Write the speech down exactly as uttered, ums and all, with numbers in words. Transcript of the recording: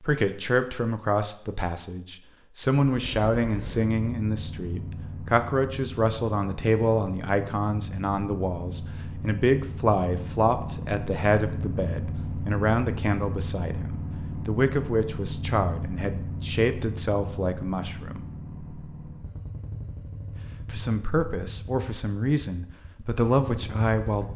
Cricket chirped from across the passage. Someone was shouting and singing in the street. Cockroaches rustled on the table, on the icons, and on the walls, and a big fly flopped at the head of the bed and around the candle beside him, the wick of which was charred and had shaped itself like a mushroom. For some purpose, or for some reason, but the love which I, while